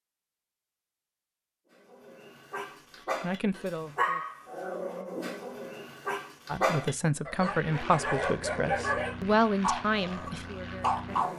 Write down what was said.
And I can fiddle with a sense of comfort impossible to express. Well in time, if you were very